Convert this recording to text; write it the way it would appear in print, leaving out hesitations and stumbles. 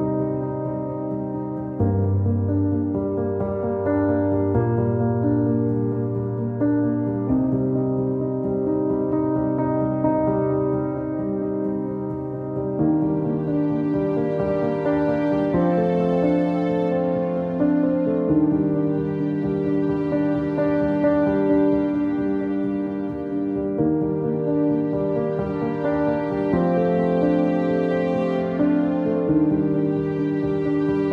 (no speech)